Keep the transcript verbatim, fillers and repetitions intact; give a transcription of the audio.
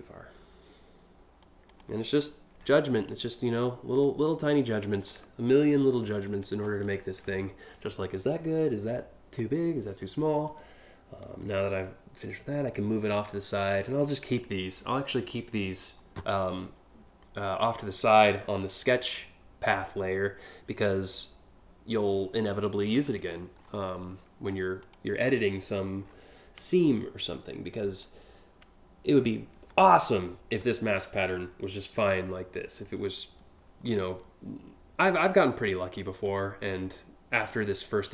far. And it's just judgment. It's just, you know, little little tiny judgments, a million little judgments in order to make this thing. Just like, is that good? Is that too big? Is that too small? Um, now that I've finished with that, I can move it off to the side, and I'll just keep these. I'll actually keep these um, uh, off to the side on the sketch path layer, because you'll inevitably use it again um, when you're you're editing some seam or something, because it would be awesome if this mask pattern was just fine like this. If it was, you know, I've, I've gotten pretty lucky before, and after this first